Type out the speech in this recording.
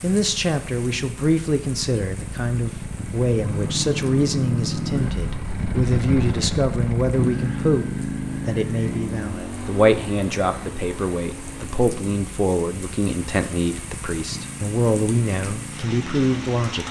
In this chapter, we shall briefly consider the kind of way in which such reasoning is attempted, with a view to discovering whether we can prove that it may be valid. The white hand dropped the paperweight. The Pope leaned forward, looking intently at the priest. The world we know can be proved logically.